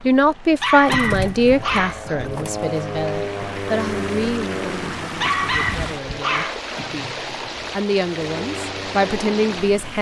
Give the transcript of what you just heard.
"Do not be frightened, my dear Catherine," whispered Isabella, "but I really want to be better again." "And the younger ones?" by pretending to be as